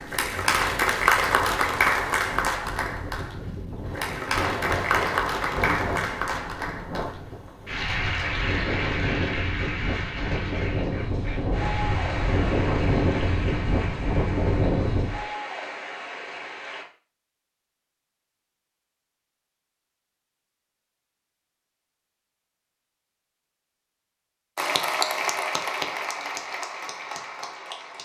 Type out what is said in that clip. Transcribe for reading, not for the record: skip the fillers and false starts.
(no speech)